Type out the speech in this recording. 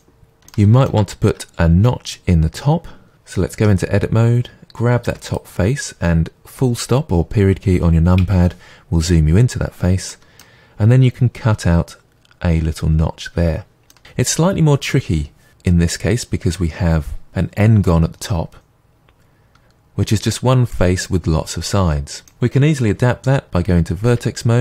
You might want to put a notch in the top. So let's go into edit mode, grab that top face, and full stop or period key on your numpad will zoom you into that face, and then you can cut out a little notch there. It's slightly more tricky in this case because we have an n-gon at the top, which is just one face with lots of sides. We can easily adapt that by going to vertex mode